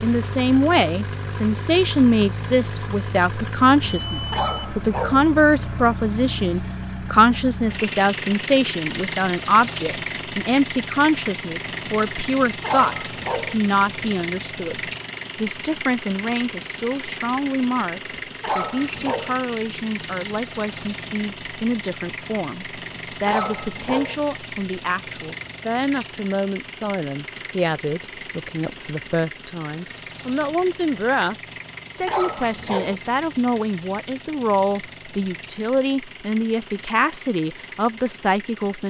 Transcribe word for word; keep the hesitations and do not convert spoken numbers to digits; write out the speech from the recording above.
In the same way, sensation may exist without the consciousness, but the converse proposition, consciousness without sensation, without an object, an empty consciousness, or a pure thought, cannot be understood. This difference in rank is so strongly marked that these two correlations are likewise conceived in a different form, that of the potential and the actual. Then, after a moment's silence, he added, looking up for the first time, "I'm not wanting brass." Second question is that of knowing what is the role, the utility, and the efficacy of the psychical phenomena.